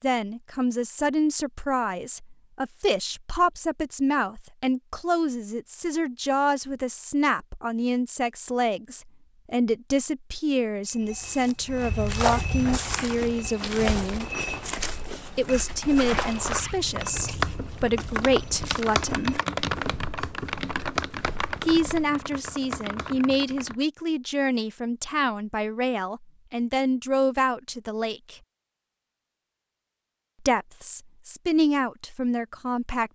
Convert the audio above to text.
Then comes a sudden surprise. A fish pops up its mouth and closes its scissored jaws with a snap on the insect's legs, and it disappears in the center of a rocking series of rings. It was timid and suspicious, but a great glutton. Season after season he made his weekly journey from town by rail, and then drove out to the lake. Depths, spinning out from their compact